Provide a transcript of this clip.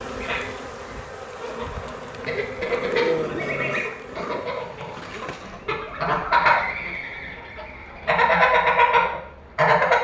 Oh, nice.